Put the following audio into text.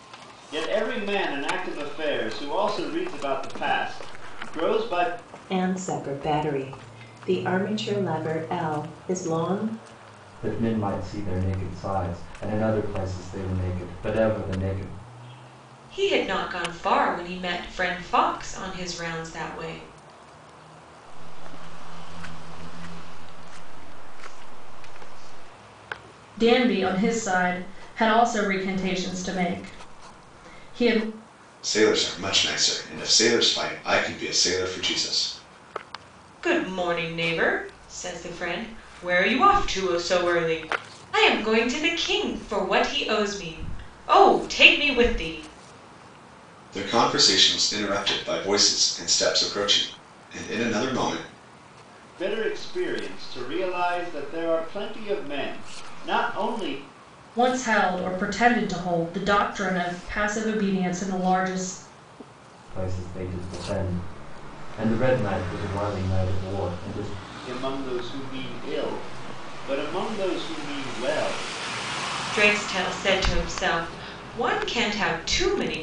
Yet every man in active affairs who also reads about the past grows by... And separate battery. The armature lever L is long, that men might see their naked sides, and in other places they were naked, but ever the naked. He had not gone far when he met friend Fox on his rounds that way. Danby, on his side, had also recantations to make. He had... Sailors are much nicer, and if sailors fight, I could be a sailor for Jesus. Good morning, neighbor, says the friend. Where are you off to so early? I am going to the king for what he owes me. Oh, take me with thee. Their conversation was interrupted by voices and steps approaching, and in another moment... Better experience to realize that there are plenty of men, not only... once held or pretended to hold the doctrine of passive obedience in the largest places they did defend. And the Red Knight was a wily knight of war, and was among those who mean ill, but among those who mean well. Drakestail said to himself, one can't have too many